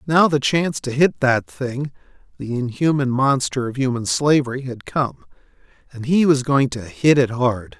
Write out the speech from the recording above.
Now the chance to hit that thing, the inhuman monster of human slavery, had come, and he was going to hit it hard.